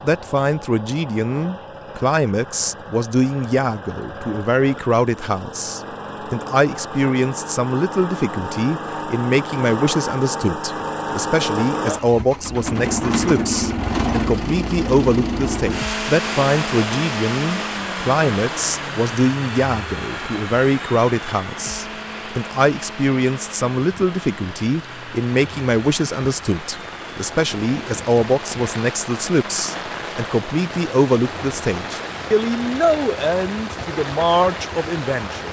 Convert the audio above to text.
That fine tragedian climax was doing Iago to a very crowded house, and I experienced some little difficulty in making my wishes understood, especially as our box was next to the slips and completely overlooked the stage. That fine tragedian climax was doing Iago to a very crowded house, and I experienced some little difficulty in making my wishes understood, especially as our box was next to the slips and completely overlooked the stage. Really no end to the march of invention.